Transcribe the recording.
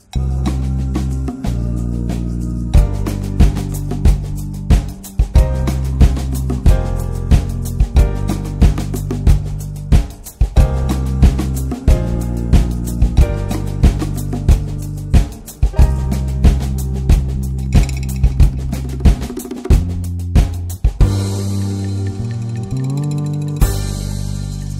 (no speech)